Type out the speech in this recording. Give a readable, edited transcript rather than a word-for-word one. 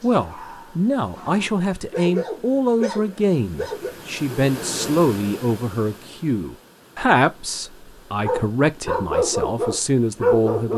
Well, now I shall have to aim all over again. She bent slowly over her cue. Perhaps, I corrected myself as soon as the ball had